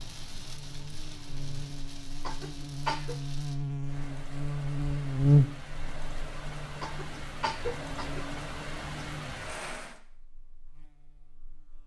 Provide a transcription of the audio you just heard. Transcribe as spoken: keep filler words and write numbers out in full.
(no speech)